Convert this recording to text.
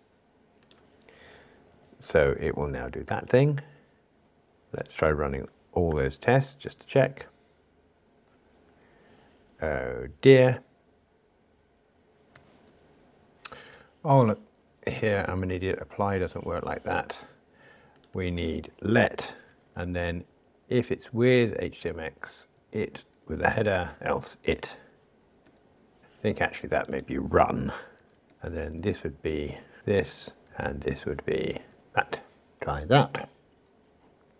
So it will now do that thing. Let's try running all those tests just to check. Oh dear. Oh look, here I'm an idiot. Apply doesn't work like that. We need let, and then if it's with HTMX, it with a header, else it. I think actually that may be run. And then this would be this, and this would be that. Try that.